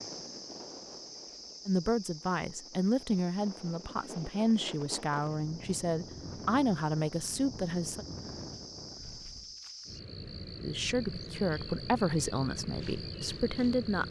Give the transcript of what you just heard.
and the bird's advice, and lifting her head from the pots and pans she was scouring, she said, "I know how to make a soup that is sure to be cured, whatever his illness may be." Just pretended not